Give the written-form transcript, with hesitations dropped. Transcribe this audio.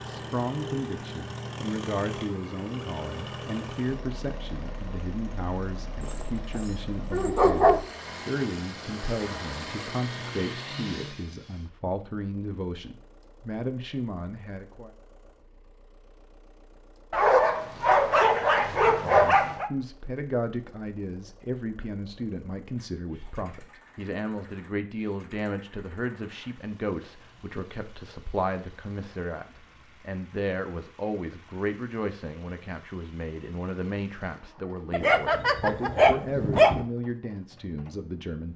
strong conviction in regard to his own calling, and clear perception of the hidden powers and future mission of the Creator, Irving compelled him to consecrate to it his unfaltering devotion. Madame Schumann had acquired, whose pedagogic ideas every piano student might consider with profit. These animals did a great deal of damage to the herds of sheep and goats, which were kept to supply the commissariat, and there was always great rejoicing when a capture was made in one of the many traps that were laid for them. Halted forever the familiar dance tunes of the German